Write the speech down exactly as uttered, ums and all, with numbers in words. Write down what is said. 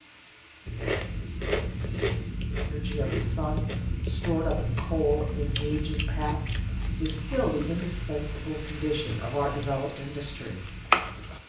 Energy of the sun, stored up in coal in ages past, is still the indispensable condition of our developed industry.